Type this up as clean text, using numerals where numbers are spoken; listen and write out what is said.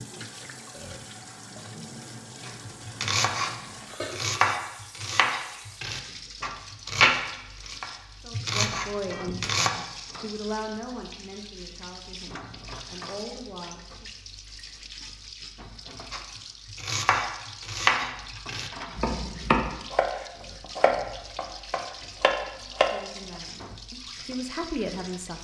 He would allow no one to mention the child to him, an old wife. He was happy at having suffered.